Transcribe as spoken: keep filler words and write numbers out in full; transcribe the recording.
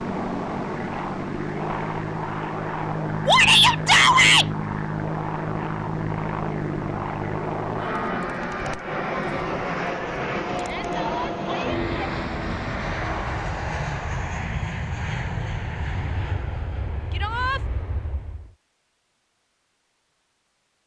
What are you doing? Get off!